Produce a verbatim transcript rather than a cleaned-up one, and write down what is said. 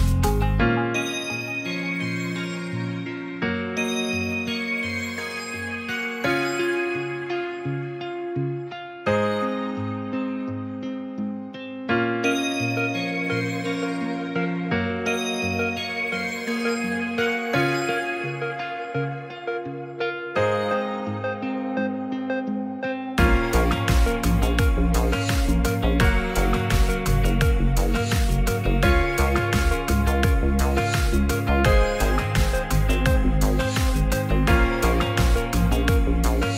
(no speech)